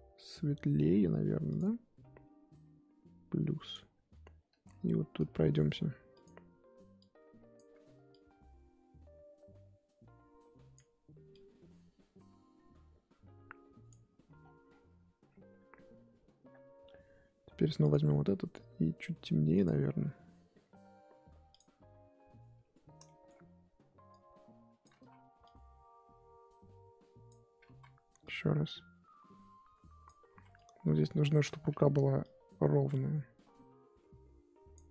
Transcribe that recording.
светлее, наверное, да? Плюс. И вот тут пройдемся. Теперь снова возьмем вот этот и чуть темнее, наверное. Еще раз. Ну, здесь нужно, чтобы рука была ровная.